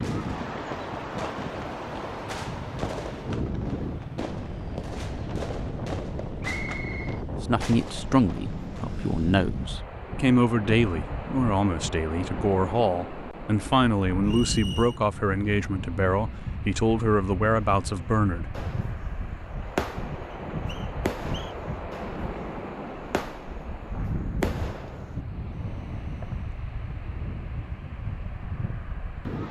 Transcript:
Snuffing it strongly up your nose. Came over daily, or almost daily, to Gore Hall, and finally, when Lucy broke off her engagement to Beryl, he told her of the whereabouts of Bernard.